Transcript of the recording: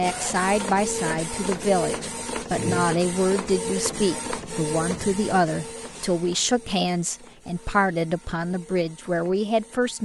side by side to the village, but not a word did we speak, the one to the other, till we shook hands and parted upon the bridge where we had first